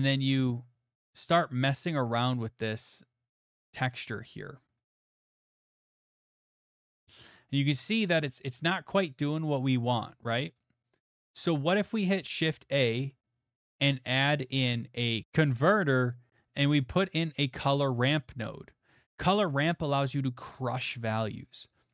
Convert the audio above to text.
And then you start messing around with this texture here. And you can see that it's not quite doing what we want, right? So what if we hit Shift A and add in a converter and we put in a color ramp node? Color ramp allows you to crush values.